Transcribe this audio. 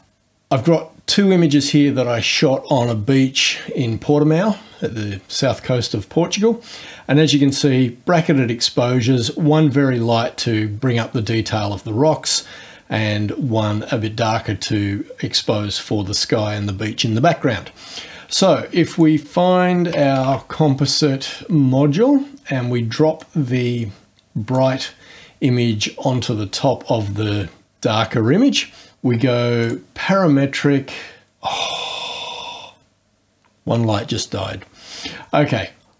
I've got two images here that I shot on a beach in Portimao at the south coast of Portugal. And as you can see, bracketed exposures, one very light to bring up the detail of the rocks, and one a bit darker to expose for the sky and the beach in the background. So if we find our composite module and we drop the bright image onto the top of the darker image, we go parametric. Oh, one light just died. Okay,